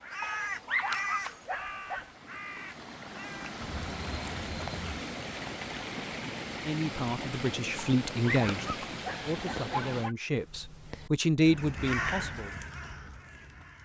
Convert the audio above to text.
Any part of the British fleet engaged, or to scupper their own ships, which indeed would be impossible